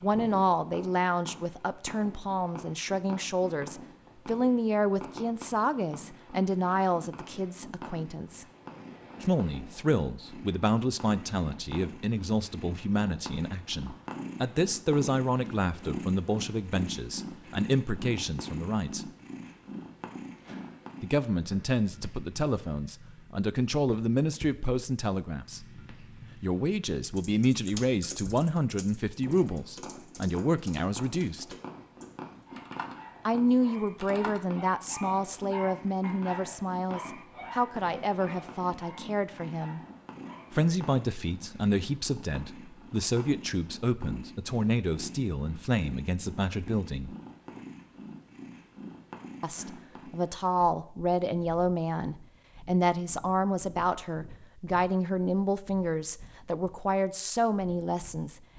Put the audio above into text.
One and all, they lounged with upturned palms and shrugging shoulders, filling the air with "quien sages" and denials of the kid's acquaintance. Crawley thrilled with the boundless vitality of inexhaustible humanity in action. At this there was ironic laughter from the Bolshevik benches and imprecations from the right. The government intends to put the telephones under control of the Ministry of Posts and Telegraphs. Your wages will be immediately raised to 150 rubles, and your working hours reduced. I knew you were braver than that small slayer of men who never smiles. How could I ever have thought I cared for him? Frenzied by defeat and their heaps of dead, the Soviet troops opened a tornado of steel and flame against the battered building. Of a tall, red and yellow man, and that his arm was about her, guiding her nimble fingers that required so many lessons,